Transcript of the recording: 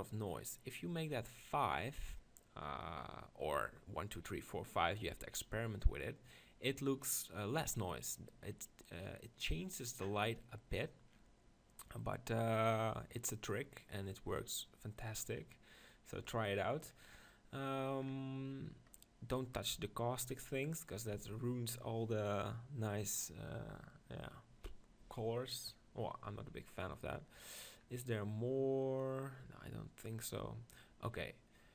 of noise. If you make that 5 or 1, 2, 3, 4, 5, you have to experiment with it. It looks less noise. It changes the light a bit, but it's a trick and it works fantastic. So try it out. Don't touch the caustic things, because that ruins all the nice colors. Oh, I'm not a big fan of that. Is there more? No, I don't think so. Okay,